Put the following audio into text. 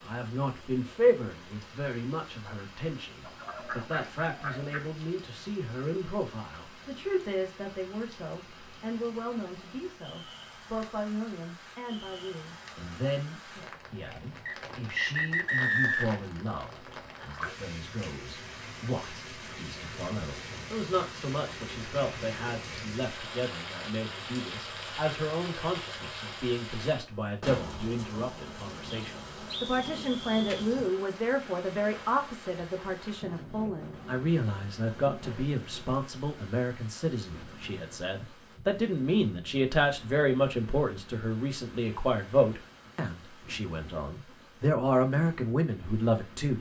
I have not been favored with very much of her attention, but that fact has enabled me to see her in profile. The truth is that they were so, and were well known to be so, both by William and by Louis. And then, he added, if she and you fall in love, as the phrase goes, what is to follow? It was not so much that she felt they had to be left together that made her do this, as her own consciousness of being possessed by a devil who interrupted conversation. The partition planned at Loo was therefore the very opposite of the partition of Poland. I realize I've got to be a responsible American citizen, she had said. That didn't mean that she attached very much importance to her recently acquired vote. And, she went on, there are American women who'd love it too.